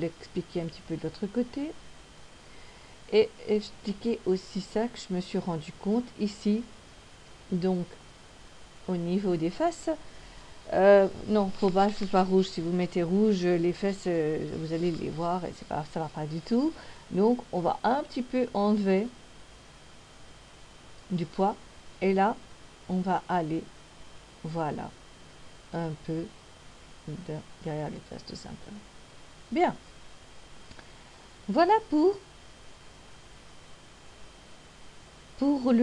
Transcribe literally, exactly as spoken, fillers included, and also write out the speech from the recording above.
expliquer un petit peu de l'autre côté et expliquer aussi ça que je me suis rendu compte ici, donc au niveau des fesses. Euh, non, faut pas, c'est pas rouge. Si vous mettez rouge, les fesses, euh, vous allez les voir et c'est pas, ça va pas du tout. Donc, on va un petit peu enlever du poids et là, on va aller, voilà, un peu de, derrière les fesses tout simplement. Bien. Voilà pour pour le